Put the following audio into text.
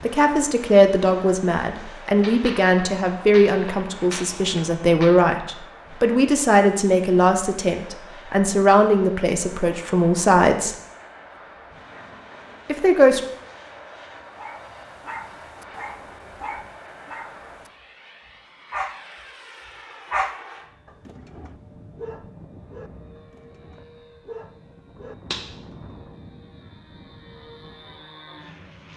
The Kaffirs declared the dog was mad, and we began to have very uncomfortable suspicions that they were right. But we decided to make a last attempt, and surrounding the place approached from all sides. If they go